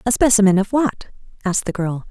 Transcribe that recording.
"A specimen of what?" asked the girl.